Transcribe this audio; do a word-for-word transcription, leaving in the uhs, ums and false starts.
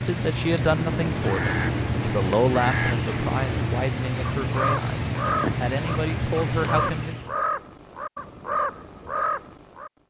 that she had done nothing for them, with a low laugh and a surprised widening of her grey eyes. Had anybody told her how convinced